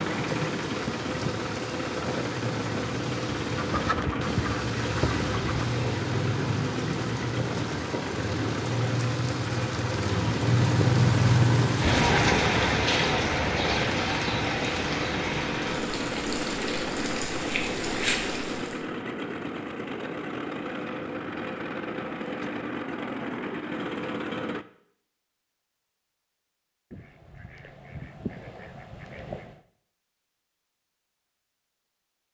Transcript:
(no speech)